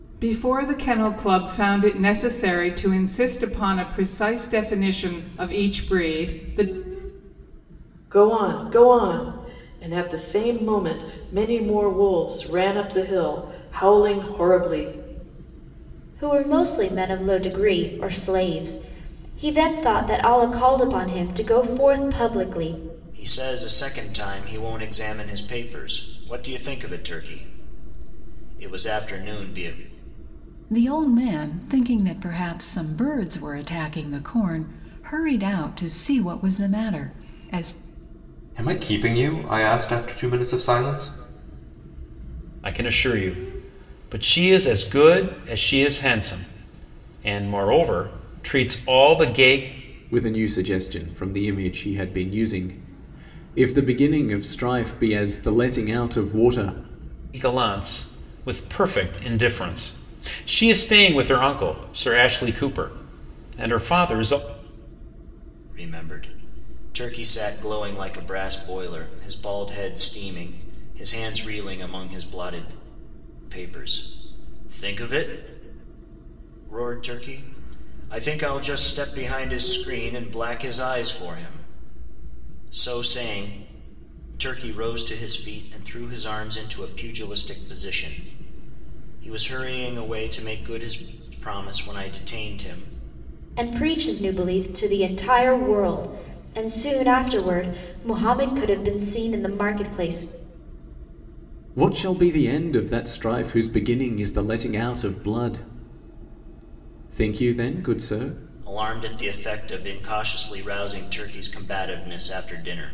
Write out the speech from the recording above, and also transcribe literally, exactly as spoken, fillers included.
Before the Kennel Club found it necessary to insist upon a precise definition of each breed, the Go on, go on! And at the same moment, many more wolves ran up the hill, howling horribly. Who were mostly men of low degree, or slaves. He then thought that Allah called upon him to go forth publicly. He says a second time he won't examine his papers. What do you think of it, Turkey? It was afternoon, Biv. The old man, thinking that perhaps some birds were attacking the corn, hurried out to see what was the matter, as... Am I keeping you? I asked after two minutes of silence. I can assure you. But she is as good as she is handsome, and moreover, treats all the gay... With a new suggestion from the image he had been using. If the beginning of strife be as the letting out of water... Gallants with perfect indifference. She is staying with her uncle, Sir Ashley Cooper, and her father is... Remembered. Turkey sat glowing like a brass boiler, his bald head steaming, his hands reeling among his blotted papers. Think of it? Roared Turkey. I think I'll just step behind his screen and black his eyes for him. So saying, Turkey rose to his feet and threw his arms into a pugilistic position. He was hurrying away to make good his promise when I detained him. And preach his new belief to the entire world. And soon afterward, Muhammad could have been seen in the marketplace. What shall be the end of that strife whose beginning is the letting out of blood? Think you then, good sir? Alarmed at the effect of incautiously rousing Turkey's combativeness after dinner,